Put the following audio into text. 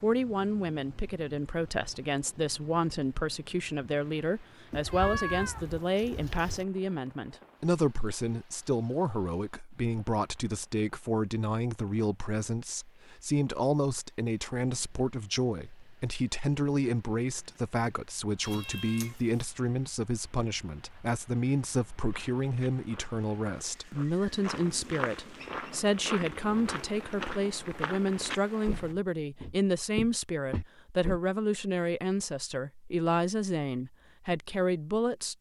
41 women picketed in protest against this wanton persecution of their leader, as well as against the delay in passing the amendment. Another person, still more heroic, being brought to the stake for denying the real presence, seemed almost in a transport of joy, and he tenderly embraced the faggots which were to be the instruments of his punishment, as the means of procuring him eternal rest. Militant in spirit, said she had come to take her place with the women struggling for liberty in the same spirit that her revolutionary ancestor, Eliza Zane, had carried bullets